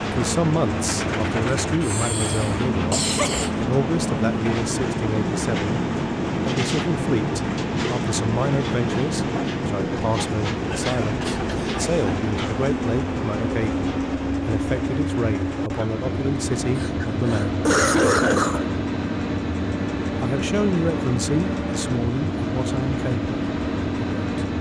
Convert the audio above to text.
For some months after the rescue of Mademoiselle Hildebrand, in August of that year 1687, the Pacific Fleet, after some minor adventures, which I passed over in silence, sailed into the Great Lake of Maracaibo and effected its raid upon the opulent city of Manila. I have shown you referencing this morning of what I am capable.